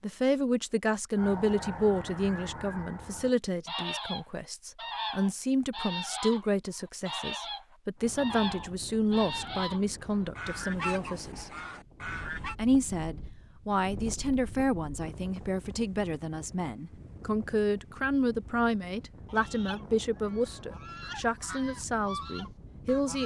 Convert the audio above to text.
The favour which the Gascon nobility bore to the English government facilitated these conquests, and seemed to promise still greater successes, but this advantage was soon lost by the misconduct of some of the officers. And he said, "Why, these tender fair ones, I think, bear fatigue better than us men," concurred Cranmer the Primate, Latimer Bishop of Worcester, Shaxton of Salisbury, Hilsey